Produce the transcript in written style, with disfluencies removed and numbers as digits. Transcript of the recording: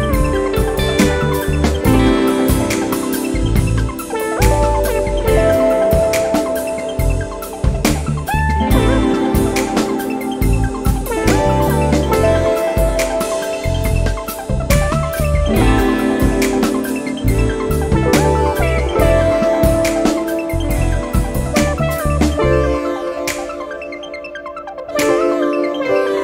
(no speech)